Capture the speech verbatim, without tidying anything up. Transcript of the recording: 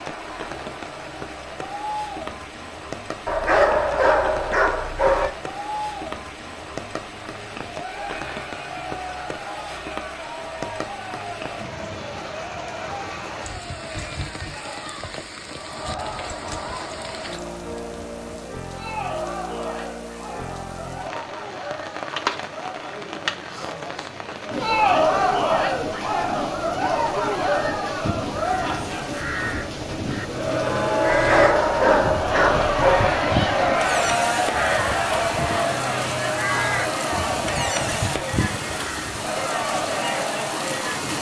(no speech)